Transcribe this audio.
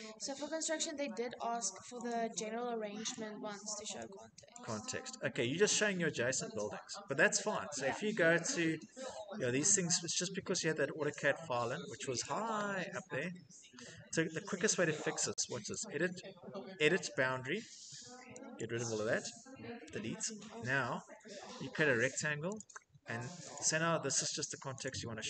So for construction, they did ask for the general arrangement ones to show context. Okay, you're just showing your adjacent buildings, but that's fine. So if you go to these things, it's just because you had that AutoCAD file in, which was high up there. So the quickest way to fix this, what's this? Edit boundary. Get rid of all of that. Delete. Now you create a rectangle, and say now this is just the context you want to show.